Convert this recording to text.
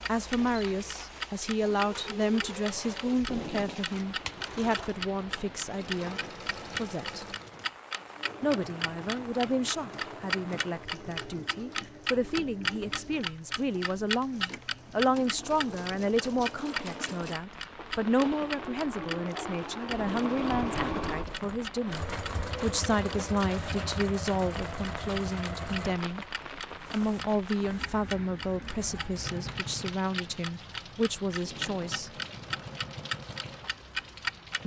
As for Marius, as he allowed them to dress his wound and care for him, he had but one fixed idea: Cosette. Nobody, however, would have been shocked had he neglected that duty, for the feeling he experienced really was a longing stronger and a little more complex, no doubt, but no more reprehensible in its nature than a hungry man's appetite for his dinner. Which side of his life did he resolve upon closing and condemning? Among all the unfathomable precipices which surrounded him, which was his choice?